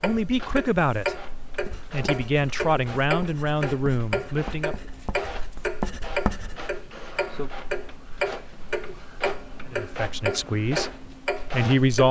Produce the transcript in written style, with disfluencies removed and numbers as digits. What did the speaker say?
Only be quick about it!" And he began trotting round and round the room, lifting up... an affectionate squeeze, and he resolved